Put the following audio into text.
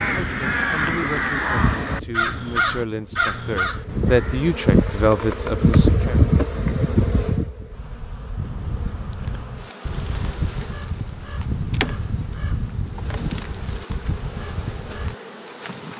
Okay, and let me retrofit to Monsieur l'Inspecteur that the Utrecht Velvet Apothecary.